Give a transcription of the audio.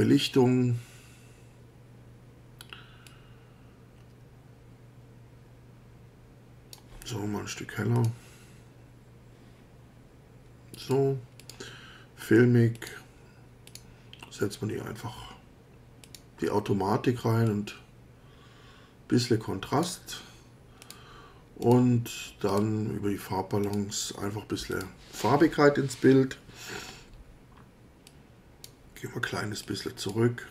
Belichtung. So, mal ein Stück heller. So, Filmic. Setzt man hier einfach die Automatik rein und ein bisschen Kontrast. Und dann über die Farbbalance einfach ein bisschen Farbigkeit ins Bild. Gehen wir ein kleines bisschen zurück.